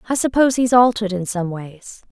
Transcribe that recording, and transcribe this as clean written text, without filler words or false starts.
I suppose he's altered in some ways.